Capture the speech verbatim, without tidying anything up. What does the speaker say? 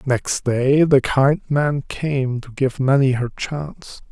Next day the kind man came to give Nanny her chance.